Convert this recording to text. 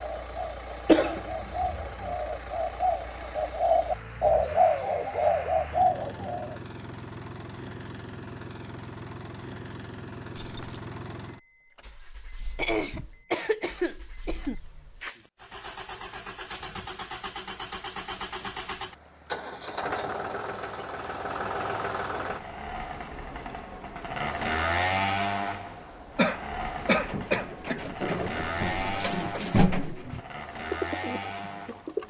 (no speech)